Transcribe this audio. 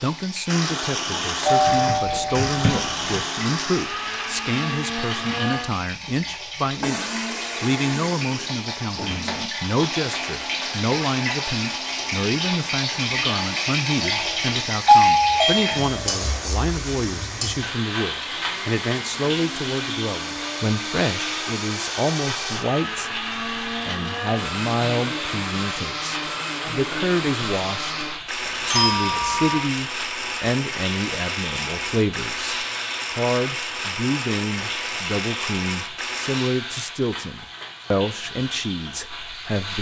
Duncan soon detected their searching but stolen look, which, in truth, scanned his person and attire inch by inch, leaving no emotion of the countenance, no gesture, no line of the paint, nor even the fashion of a garment unheeded and without comment. Beneath one of those, a line of warriors issued from the wood and advanced slowly toward the dwelling. When fresh, it is almost white and has a mild, pleasing taste. The curd is washed to remove acidity and any abnormal flavors. Hard, blue-veined, double cream, similar to Stilton, Welsh, and cheese have